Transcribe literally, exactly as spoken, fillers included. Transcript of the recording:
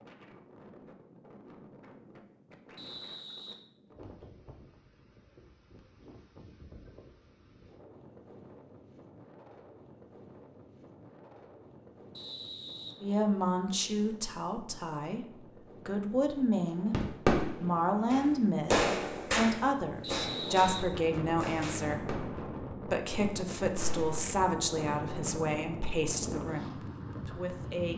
Ria Manchu Tao Tai, Goodwood Ming, Marland Myth, and others. Jasper gave no answer, but kicked a footstool savagely out of his way and paced the room. With a